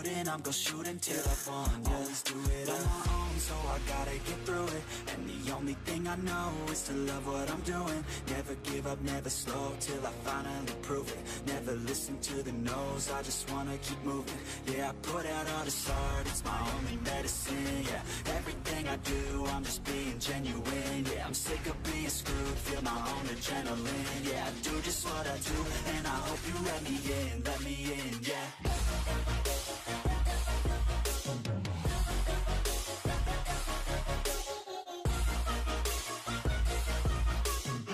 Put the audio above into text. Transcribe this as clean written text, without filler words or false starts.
I'm go shooting till I fall. Always do it on my own, so I gotta get through it. And the only thing I know is to love what I'm doing. Never give up, never slow, till I finally prove it. Never listen to the no's, I just wanna keep moving. Yeah, I put out all this art, it's my only medicine. Yeah, everything I do, I'm just being genuine. Yeah, I'm sick of being screwed, feel my own adrenaline. Yeah, I do just what I do, and I hope you let me in, yeah.